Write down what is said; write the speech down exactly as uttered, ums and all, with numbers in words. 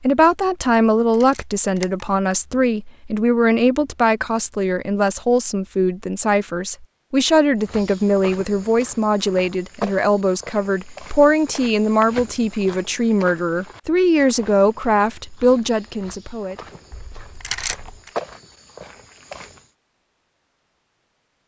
And about that time a little luck descended upon us three, and we were enabled to buy costlier and less wholesome food than ciphers. We shuddered to think of Milly, with her voice modulated and her elbows covered, pouring tea in the marble teepee of a tree murderer. Three years ago, Kraft, Bill Judkins, a poet,